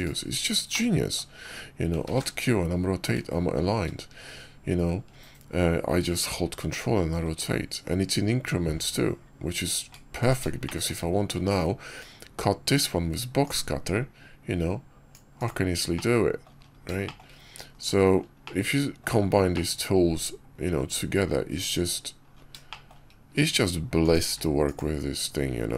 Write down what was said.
It's just genius, you know. Alt Q and I'm rotate, I'm aligned, you know. I just hold control and I rotate, and it's in increments too, which is perfect, because if I want to now cut this one with box cutter, you know, I can easily do it, right? So if you combine these tools, you know, together, it's just bliss to work with this thing, you know.